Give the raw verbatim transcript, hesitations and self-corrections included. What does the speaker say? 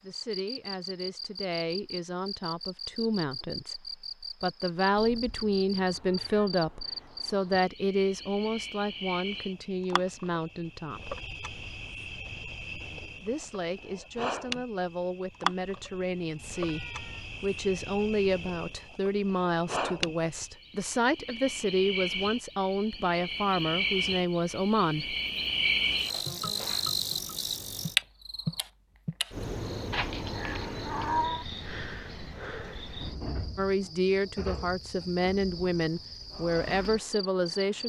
The city, as it is today, is on top of two mountains, but the valley between has been filled up so that it is almost like one continuous mountain top. This lake is just on a level with the Mediterranean Sea, which is only about thirty miles to the west. The site of the city was once owned by a farmer whose name was Oman. Memories dear to the hearts of men and women wherever civilization